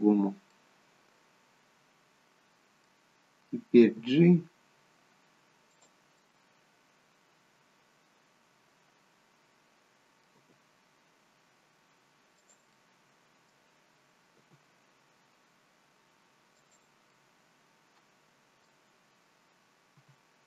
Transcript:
букву М. Теперь G.